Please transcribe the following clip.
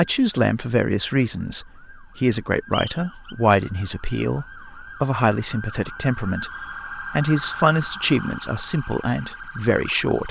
I choose Lamb for various reasons. He is a great writer, wide in his appeal, of a highly sympathetic temperament, and his finest achievements are simple and very short.